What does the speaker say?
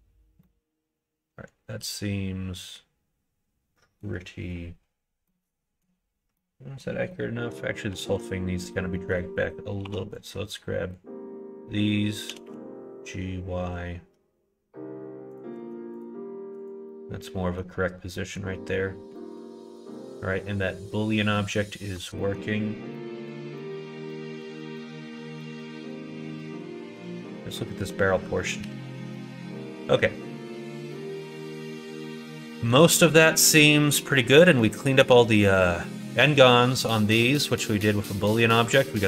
All right, that seems pretty... Is that accurate enough? Actually, this whole thing needs to kind of be dragged back a little bit. So let's grab these. GY. That's more of a correct position right there. All right, and that Boolean object is working. Let's look at this barrel portion. Okay. Most of that seems pretty good, and we cleaned up all the n-gons on these, which we did with a Boolean object. We got